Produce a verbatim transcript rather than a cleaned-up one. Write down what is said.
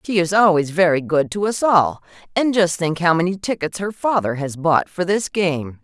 She is always very good to us all, and just think how many tickets her father has bought for this game.